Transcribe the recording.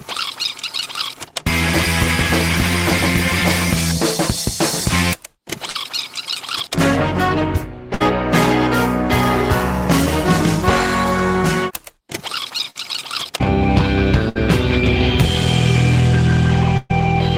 (no speech)